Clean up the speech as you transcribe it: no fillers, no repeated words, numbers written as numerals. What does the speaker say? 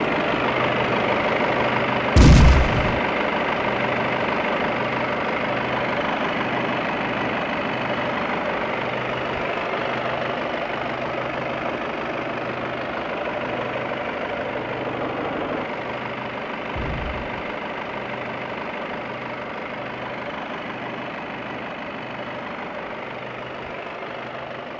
(no speech)